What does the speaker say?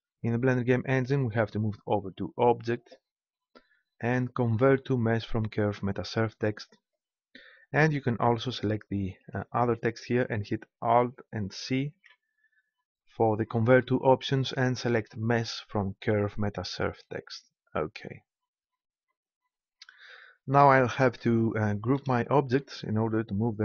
In the Blender Game Engine, we have to move over to Object and Convert to Mesh from Curve Metasurf Text. And you can also select the other text here and hit Alt and C for the Convert to options and select Mesh from Curve Metasurf Text. OK. Now I'll have to group my objects in order to move them